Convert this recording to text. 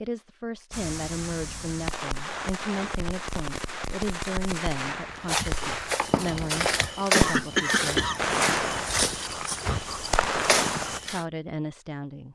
It is the first tin that emerged from nothing, and commencing in a point, it is during then that consciousness, memory, all the faculties clouded and astounding.